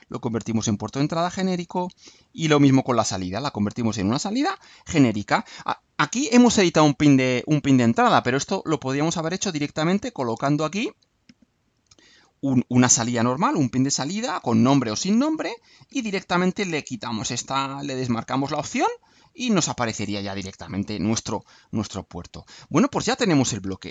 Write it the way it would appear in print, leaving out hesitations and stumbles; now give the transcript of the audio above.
lo convertimos en puerto de entrada genérico y lo mismo con la salida, la convertimos en una salida genérica. Aquí hemos editado un pin de entrada, pero esto lo podríamos haber hecho directamente colocando aquí una salida normal, un pin de salida con nombre o sin nombre, y directamente le quitamos le desmarcamos la opción y nos aparecería ya directamente nuestro puerto. Bueno, pues ya tenemos el bloque.